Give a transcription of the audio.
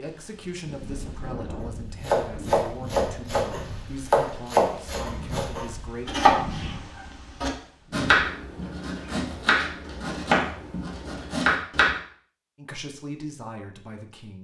The execution of this prelate was intended as a warning to men whose compliance on account of his great anxiously desired by the king.